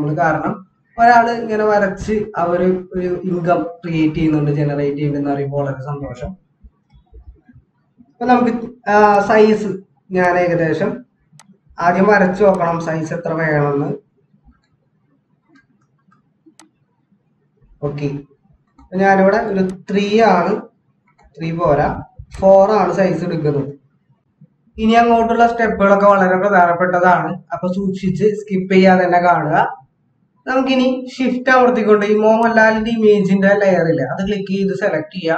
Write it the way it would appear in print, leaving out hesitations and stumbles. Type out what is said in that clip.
കാരണം ഒരാള് ഇങ്ങനെ വരച്ച് ഒരു ഇൻകം ക്രിയേറ്റ് ചെയ്യുന്നുണ്ട്, ജനറേറ്റ് ചെയ്യുന്നുണ്ടെന്ന് പറയുമ്പോൾ വളരെ സന്തോഷം. അപ്പൊ നമുക്ക് സൈസ് ഞാൻ ഏകദേശം ആദ്യം വരച്ചു നോക്കണം സൈസ് എത്ര വേണമെന്ന്. ഓക്കെ, ഞാനിവിടെ ഒരു 3 ആണ്, 3 പോരാ 4 ആണ് സൈസ് എടുക്കുന്നത്. ഇനി അങ്ങോട്ടുള്ള സ്റ്റെപ്പുകളൊക്കെ വളരെ പ്രധാനപ്പെട്ടതാണ്, അപ്പൊ സൂക്ഷിച്ച് സ്കിപ്പ് ചെയ്യാതെ തന്നെ കാണുക. നമുക്കിനി ഷിഫ്റ്റ് അമർത്തിക്കൊണ്ട് ഈ മോഹൻലാലിന്റെ ഇമേജിന്റെ ലെയറില്ല അത് ക്ലിക്ക് ചെയ്ത് സെലക്ട് ചെയ്യുക.